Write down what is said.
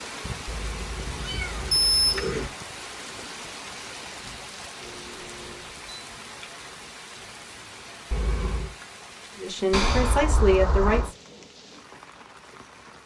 Precisely at the right